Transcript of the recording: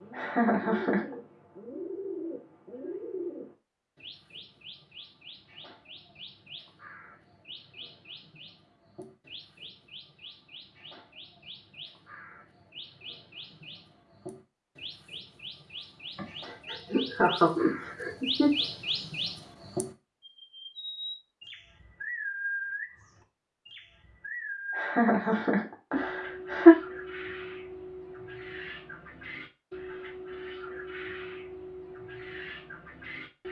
(no speech)